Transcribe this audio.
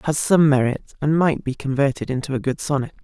has some merit and might be converted into a good sonnet.